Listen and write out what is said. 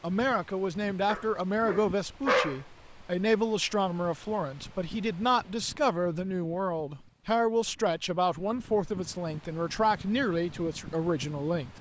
America was named after Amerigo Vespucci, a naval astronomer of Florence, but he did not discover the New World. Hair will stretch about 1/4 of its length and retract nearly to its original length.